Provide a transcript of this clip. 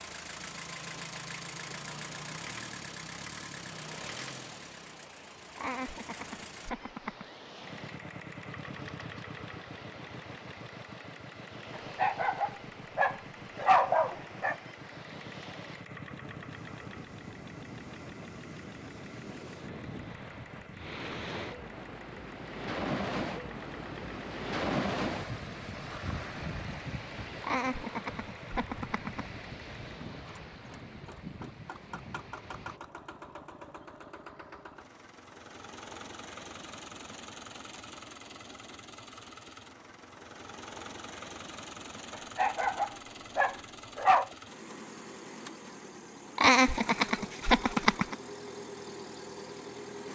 (no speech)